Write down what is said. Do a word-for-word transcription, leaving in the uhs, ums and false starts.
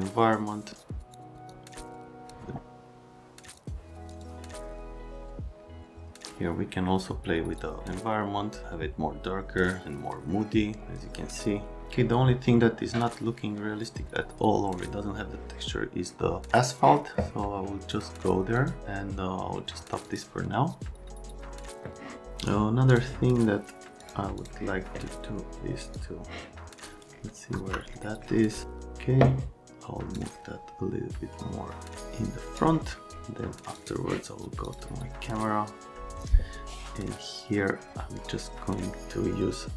environment. Here we can also play with the environment, have it more darker and more moody, as you can see. Okay, the only thing that is not looking realistic at all, or it doesn't have the texture, is the asphalt. So I will just go there and uh, I'll just stop this for now. Uh, another thing that I would like to do is to, let's see where that is. Okay, I'll move that a little bit more in the front. Then afterwards I will go to my camera. And here I'm just going to use